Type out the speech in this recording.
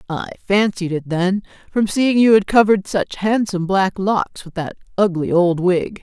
I fancied it then, from seeing you had covered such handsome black locks with that ugly old wig.